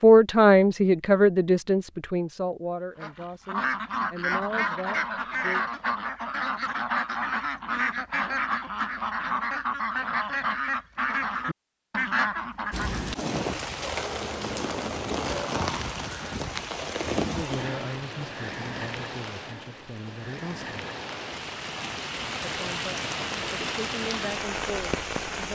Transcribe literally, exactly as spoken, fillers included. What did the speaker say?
Four times he had covered the distance between Saltwater and Dawson, and the knowledge that taking them back and forth.